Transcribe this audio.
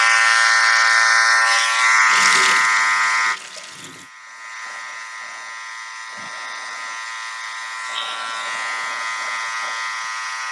(no speech)